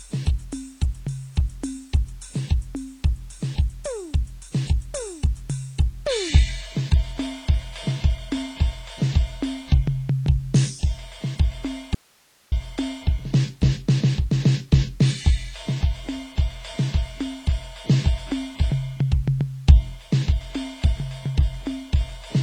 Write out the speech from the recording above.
(no speech)